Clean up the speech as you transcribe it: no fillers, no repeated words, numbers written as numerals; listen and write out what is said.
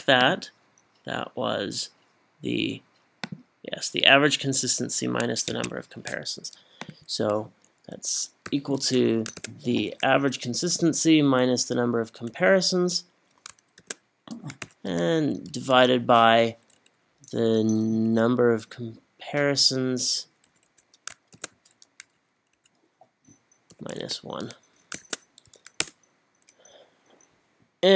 that was the average consistency minus the number of comparisons. So that's equal to the average consistency minus the number of comparisons, and divided by the number of comparisons minus 1.